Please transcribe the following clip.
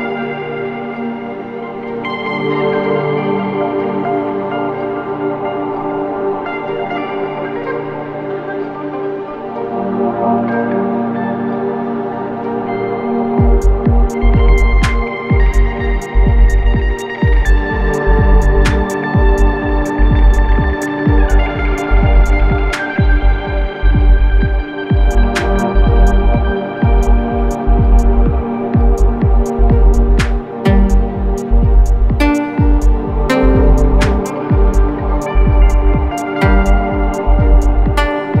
(no speech)